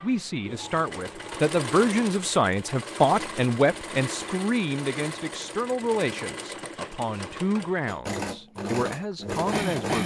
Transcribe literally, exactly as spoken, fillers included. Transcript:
We see, to start with, that the versions of science have fought and wept and screamed against external relations upon two grounds. They were as common as